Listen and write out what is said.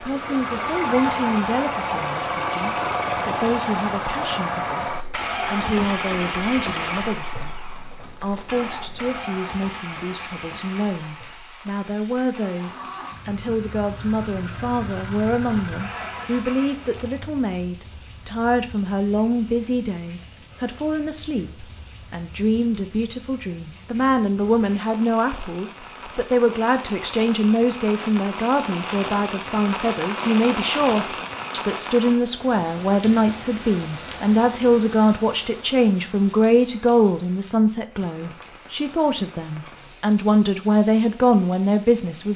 Persons are so wanting in delicacy on this subject, that those who have a passion for books, and who are very obliging in other respects, are forced to refuse making these troublesome loans. Now there were those, and Hildegard's mother and father were among them, who believed that the little maid, tired from her long busy day, had fallen asleep and dreamed a beautiful dream. The man and the woman had no apples, but they were glad to exchange a nosegay from their garden for a bag of fine feathers, you may be sure, that stood in the square where the knights had been. And as Hildegard watched it change from grey to gold in the sunset glow, she thought of them, and wondered where they had gone when their business was